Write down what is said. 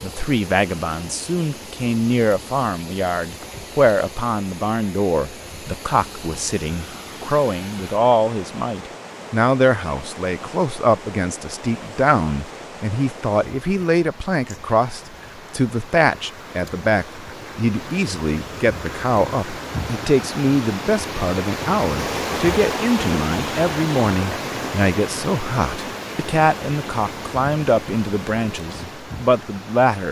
The three vagabonds soon came near a farmyard, where upon the barn door the cock was sitting, crowing with all his might. Now their house lay close up against a steep down, and he thought if he laid a plank across to the thatch at the back, he'd easily get the cow up. It takes me the best part of an hour to get into mine every morning, and I get so hot. The cat and the cock climbed up into the branches, but the latter